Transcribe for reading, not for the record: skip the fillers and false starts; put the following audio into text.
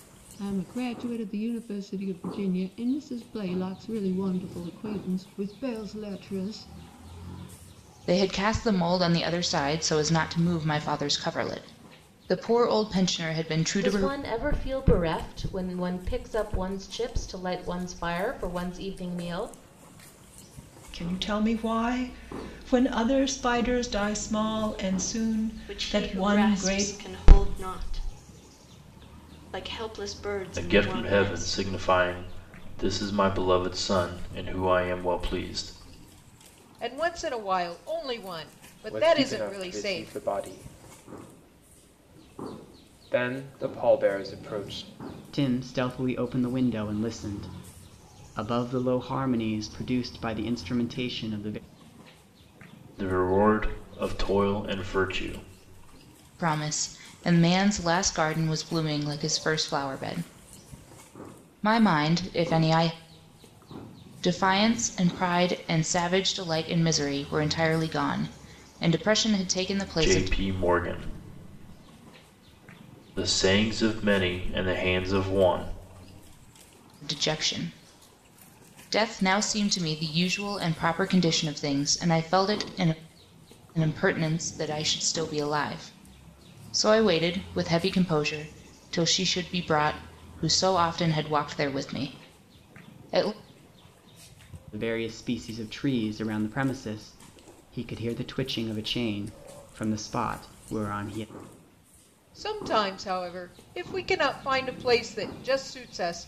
I'm a graduate of the University of Virginia, and Mrs. Blaylock's really wonderful acquaintance with belles lettres. They had cast the mold on the other side so as not to move my father's coverlid. The poor old pensioner had been true to her... Does one ever feel bereft when one picks up one's chips to light one's fire for one's evening meal? Can you tell me why, when other spiders die small and soon, which that one great can hold not, like helpless birds? A gift from heaven signifying, "This is my beloved Son, in whom I am well pleased." And once in a while, only one, but that isn't really safe. The body. Then the pallbearers approached. Tim stealthily opened the window and listened. Above the low harmonies produced by the instrumentation of the reward of toil and virtue. Promise, and man's last garden was blooming like his first flower bed. My mind, if any defiance and pride and savage delight in misery were entirely gone, and depression had taken the place of J.P. Morgan. The sayings of many and the hands of one. Dejection. Death now seemed to me the usual and proper condition of things, and I felt it an impertinence that I should still be alive. So I waited, with heavy composure, till she should be brought, who so often had walked there with me. The various species of trees around the premises, he could hear the twitching of a chain from the spot whereon he had... Sometimes, however, if we cannot find a place that just suits us,